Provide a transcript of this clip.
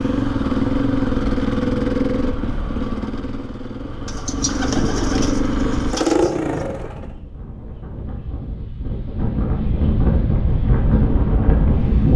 (no speech)